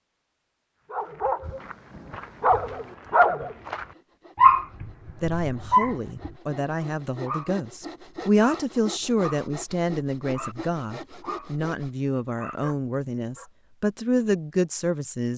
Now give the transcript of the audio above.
that I am holy, or that I have the Holy Ghost. We ought to feel sure that we stand in the grace of God, not in view of our own worthiness, but through the good services